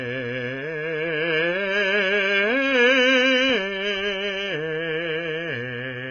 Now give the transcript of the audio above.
(no speech)